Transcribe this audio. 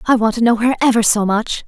I want to know her ever so much.